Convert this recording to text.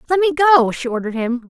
Let me go, she ordered him.